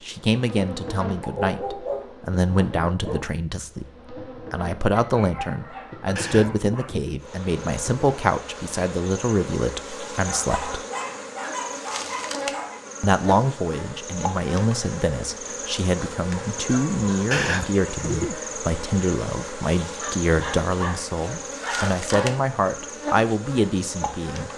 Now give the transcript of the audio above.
She came again to tell me good night, and then went down to the train to sleep. And I put out the lantern, and stood within the cave, and made my simple couch beside the little rivulet, and slept. That long voyage, and in my illness at Venice, she had become too near and dear to me, my tender love, my dear darling soul, and I said in my heart, I will be a decent being,